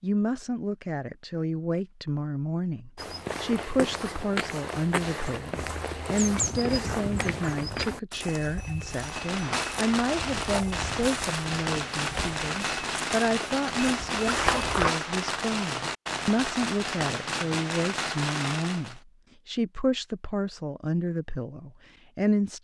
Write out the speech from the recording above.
You mustn't look at it till you wake tomorrow morning." She pushed the parcel under the pillow, and instead of saying goodnight, took a chair and sat down. "I might have been mistaken," Maud repeated, "but I thought Miss Westerfield was gone." "You mustn't look at it till you wake tomorrow morning." She pushed the parcel under the pillow, and instead